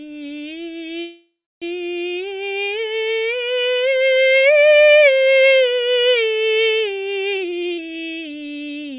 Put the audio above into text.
(no speech)